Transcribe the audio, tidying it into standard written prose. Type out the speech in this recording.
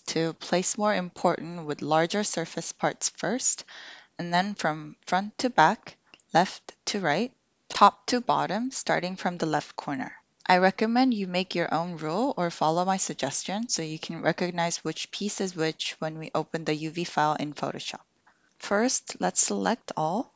to place more important with larger surface parts first, and then from front to back, left to right, top to bottom, starting from the left corner. I recommend you make your own rule or follow my suggestion so you can recognize which piece is which when we open the UV file in Photoshop. First, let's select all